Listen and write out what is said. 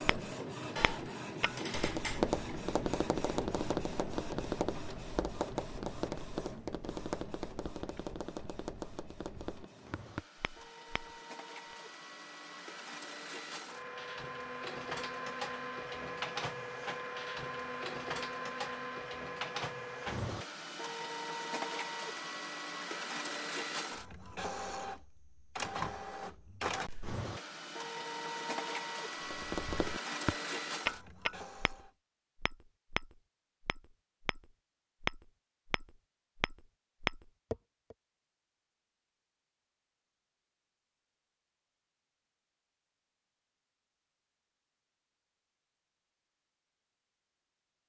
(no speech)